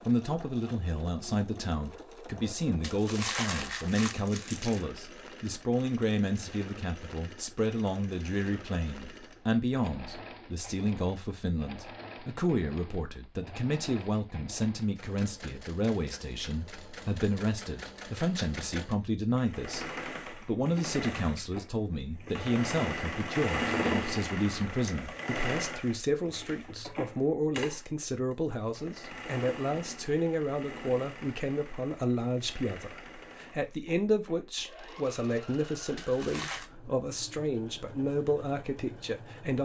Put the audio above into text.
From the top of a little hill outside the town could be seen the golden spires, the many-coloured cupolas, the sprawling grey immensity of the capital spread along the dreary plain, and beyond, the steely Gulf of Finland. A courier reported that the committee of welcome sent to meet Kerensky at the railway station had been arrested. The French embassy promptly denied this, but one of the city councillors told me that he himself had procured the officer's release from prison. He passed through several streets of more or less considerable houses, and at last, turning around a corner, we came upon a large piazza, at the end of which was a magnificent building of a strange but noble architecture, and